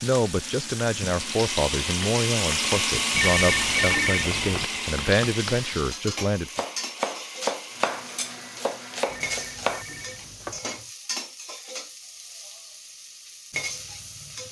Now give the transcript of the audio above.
No, but just imagine our forefathers in Montreal and Portrait drawn up outside this gate, and a band of adventurers just landed.